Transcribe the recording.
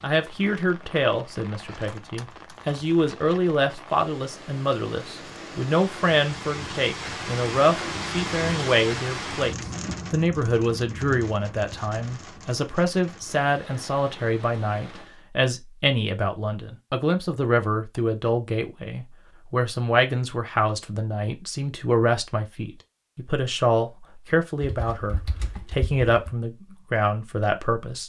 "I have heard her tell," said Mr. Peggotty, "as you was early left fatherless and motherless, with no friend for to take, in a rough, seafaring way, their place." The neighborhood was a dreary one at that time, as oppressive, sad, and solitary by night as any about London. A glimpse of the river through a dull gateway, where some wagons were housed for the night, seemed to arrest my feet. He put a shawl carefully about her, taking it up from the ground for that purpose.